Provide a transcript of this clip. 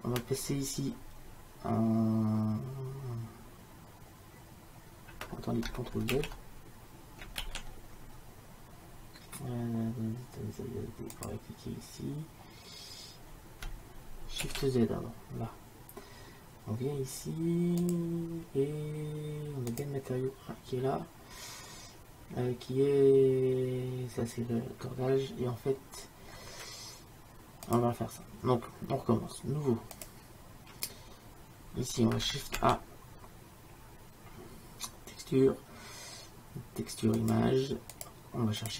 On va passer ici. Attendez, CTRL Z. On va cliquer ici. Shift Z alors. Là. On vient ici et on a bien le matériau qui est là. Qui est. Ça c'est le cordage. Et en fait. On va faire ça. Donc on recommence. Nouveau. Ici on va Shift A. Texture image. On va chercher